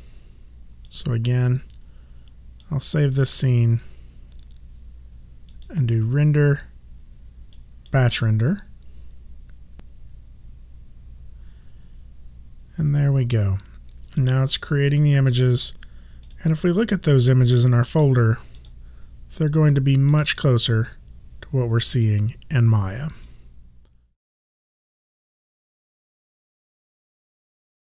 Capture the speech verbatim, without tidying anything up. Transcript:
So again, I'll save this scene and do render, batch render. And there we go. And now it's creating the images. And if we look at those images in our folder, they're going to be much closer to what we're seeing in Maya.